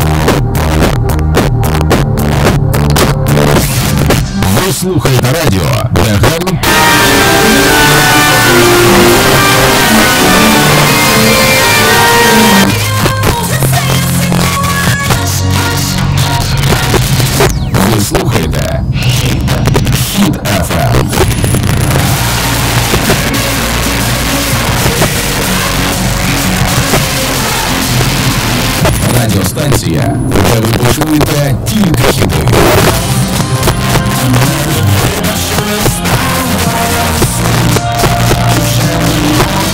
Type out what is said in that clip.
Ви слухаєте радіо ДГМ. Ви слухаєте Хіт FM. Радіостанція, де ви почуєте тільки хіти.